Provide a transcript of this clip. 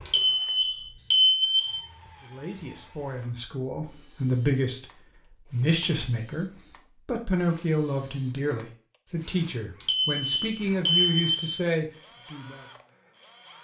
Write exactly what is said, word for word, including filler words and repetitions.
The laziest boy in the school, and the biggest mischief maker, but Pinocchio loved him dearly. The teacher, when speaking of you, used to say, "Do not